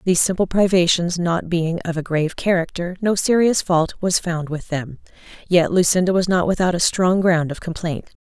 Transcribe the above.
these simple privations not being of a grave character, no serious fault was found with them. Yet Lucinda was not without a strong ground of complaint.